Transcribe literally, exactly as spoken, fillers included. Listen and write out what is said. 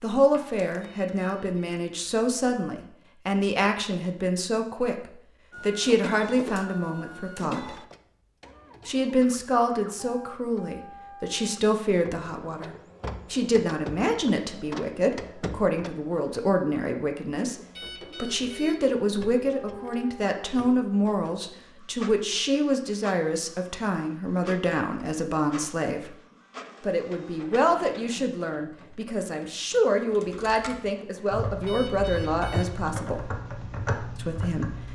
The whole affair had now been managed so suddenly, and the action had been so quick, that she had hardly found a moment for thought. She had been scalded so cruelly that she still feared the hot water. She did not imagine it to be wicked, according to the world's ordinary wickedness, but she feared that it was wicked according to that tone of morals to which she was desirous of tying her mother down as a bond slave. But it would be well that you should learn, because I'm sure you will be glad to think as well of your brother-in-law as possible. With him,